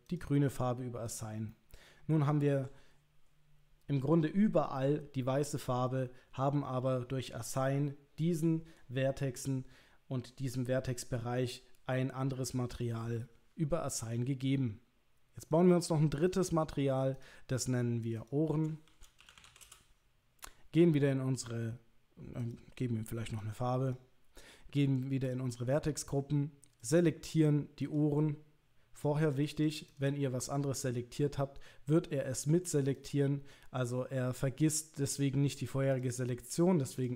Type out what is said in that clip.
die grüne Farbe über Assign. Nun haben wir im Grunde überall die weiße Farbe, haben aber durch Assign diesen Vertexen und diesem Vertexbereich ein anderes Material über Assign gegeben. Jetzt bauen wir uns noch ein drittes Material, das nennen wir Ohren. Gehen wieder in unsere, geben ihm vielleicht noch eine Farbe, gehen wieder in unsere Vertexgruppen, selektieren die Ohren. Vorher wichtig, wenn ihr was anderes selektiert habt, wird er es mit selektieren. Also er vergisst deswegen nicht die vorherige Selektion, deswegen